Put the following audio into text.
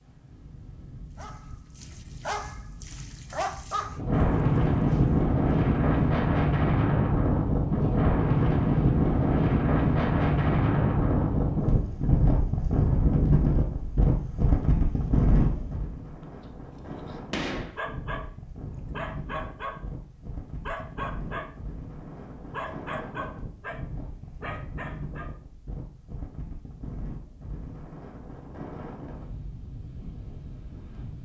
(no speech)